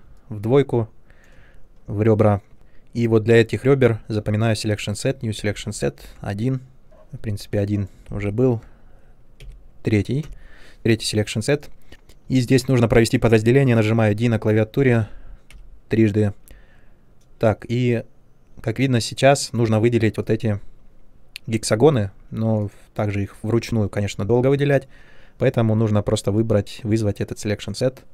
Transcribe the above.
в двойку, в ребра. И вот для этих ребер запоминаю selection set, new selection set, 1. В принципе, 1 уже был. Третий selection set. И здесь нужно провести подразделение. Нажимаю D на клавиатуре трижды. Так, и как видно сейчас нужно выделить вот эти гексагоны, но также их вручную, конечно, долго выделять. Поэтому нужно просто вызвать этот selection set.